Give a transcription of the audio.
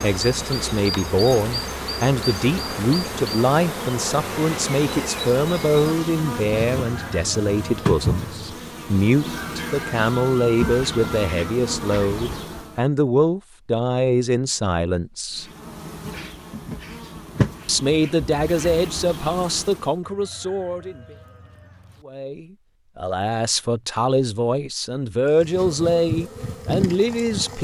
Existence may be born, and the deep root of life and sufferance make its firm abode in bare and desolated bosoms. Mute the camel labours with the heaviest load, and the wolf dies in silence. Made the dagger's edge surpass the conqueror's sword in way. Alas for Tully's voice and Virgil's lay, and Livy's